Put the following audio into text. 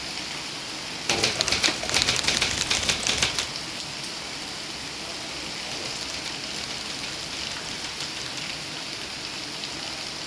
(no speech)